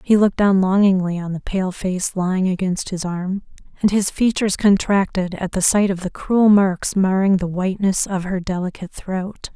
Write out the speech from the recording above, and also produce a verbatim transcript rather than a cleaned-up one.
He looked down longingly on the pale face lying against his arm, and his features contracted at the sight of the cruel marks marring the whiteness of her delicate throat.